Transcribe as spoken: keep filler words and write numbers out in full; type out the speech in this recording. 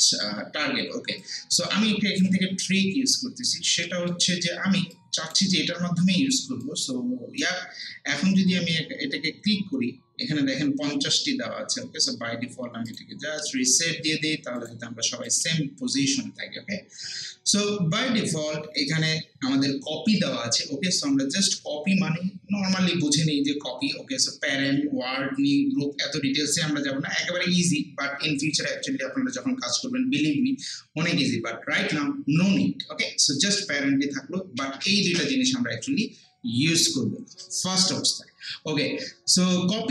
Target. ওকে, so আমি একটা এখান থেকে ট্রিক ইউজ করতেছি, সেটা হচ্ছে যে আমি চাচ্ছি যে এটার মাধ্যমে ইউজ করব। সো ইয়া এখন যদি আমি এটাকে ক্লিক করি, এখানে দেখেন পঞ্চাশটি দেওয়া আছে। ওকে, সো বাই ডিফল্ট আমি এটাকে জাস্ট রিসেট দিয়ে দিই, তাহলে যদি আমরা সবাই সেম পজিশন থাকি। ওকে, সো বাই ডিফল্ট এখানে আমাদের কপি দেওয়া আছে। ওকে, সো আমরা জাস্ট কপি মানে নর্মালি বুঝে নিই যে কপি। ওকে, so parent, word, new, group, এত ডিটেলসে আমরা যাব না, একেবারে easy. But in future actually আপনারা যখন কাজ করবেন, বিলিভ মি, অনেক easy. But right now no need. Okay, so just প্যারেন্টই থাকলো। বাট এই দুইটা জিনিস আমরা অ্যাকচুয়ালি ইউজ করবো ফার্স্ট অবস্থায়। ওকে, সো কপি